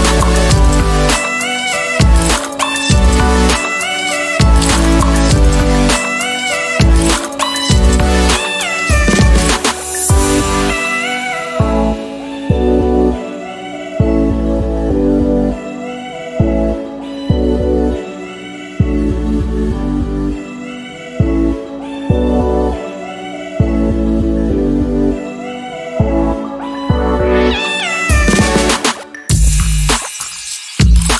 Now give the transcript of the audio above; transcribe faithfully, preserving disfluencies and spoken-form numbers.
(no speech)